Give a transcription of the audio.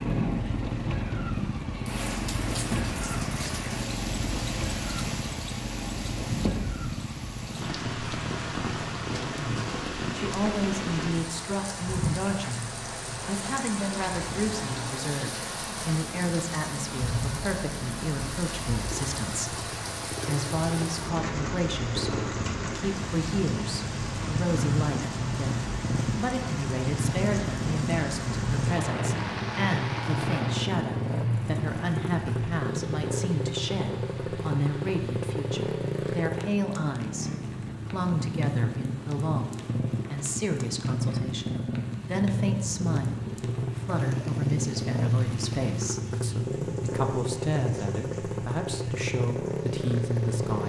Always indeed struck Newton Archer as having been rather gruesomely preserved in the airless atmosphere of a perfectly irreproachable existence, as bodies caught in glaciers keep for years a rosy life from within, but at any rate it spared them the embarrassment of her presence and the faint shadow that her unhappy past might seem to shed on their radiant future. Their pale eyes clung together in prolonged serious consultation. Then a faint smile fluttered over Mrs. van der Luyden's face. A couple of stares at it, perhaps to show that he's in the sky